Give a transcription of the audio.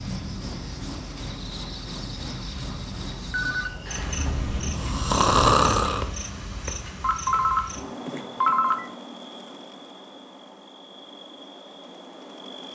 (no speech)